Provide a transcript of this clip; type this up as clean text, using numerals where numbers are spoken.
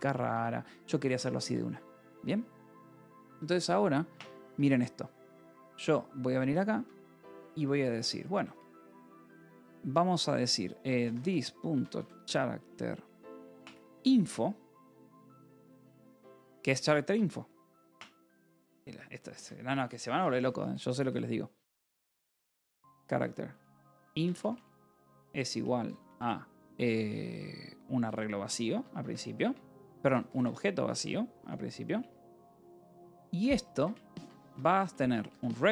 Carrara. Yo quería hacerlo así de una. ¿Bien? Entonces ahora, miren esto. Yo voy a venir acá y voy a decir, bueno, vamos a decir this.character info. ¿Qué es character info? No, que se van a volver locos. Yo sé lo que les digo. Character info es igual a un arreglo vacío al principio. Perdón, un objeto vacío al principio. Y esto va a tener un